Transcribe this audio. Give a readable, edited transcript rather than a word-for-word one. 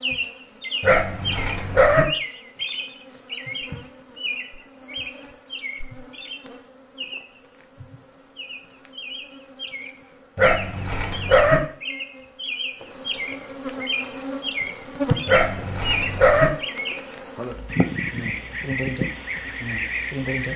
Halo. Ini.